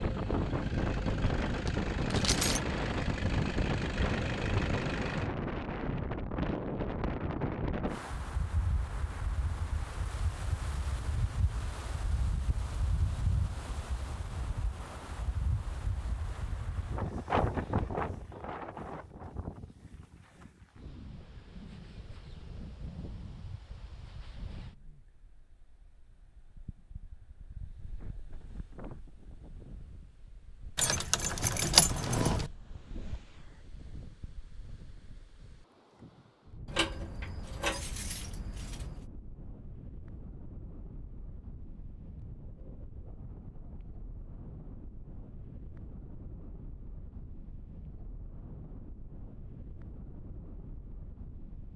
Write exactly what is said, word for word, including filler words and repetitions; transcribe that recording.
(no speech)